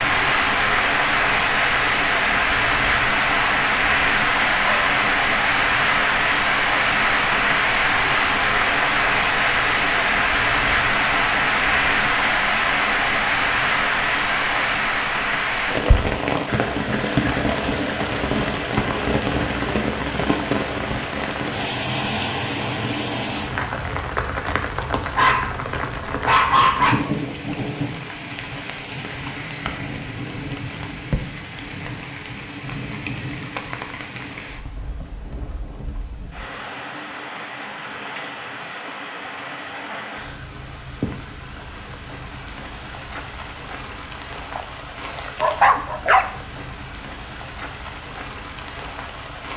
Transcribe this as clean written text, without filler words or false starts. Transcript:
(no speech)